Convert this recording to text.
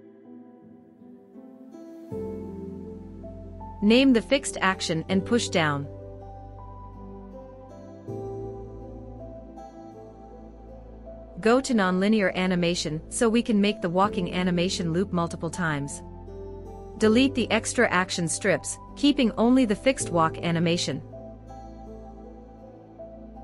Name the fixed action and push down. Go to nonlinear animation so we can make the walking animation loop multiple times. Delete the extra action strips, keeping only the fixed walk animation.